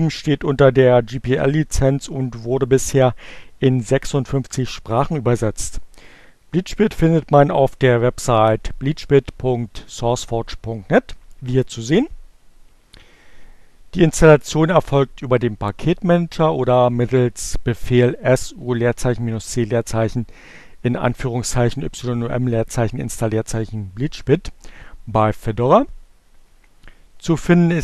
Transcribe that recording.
steht unter der GPL-Lizenz und wurde bisher in 56 Sprachen übersetzt. BleachBit findet man auf der Website bleachbit.sourceforge.net, wie hier zu sehen. Die Installation erfolgt über den Paketmanager oder mittels Befehl su-c in Anführungszeichen YUM Install BleachBit bei Fedora. Zu finden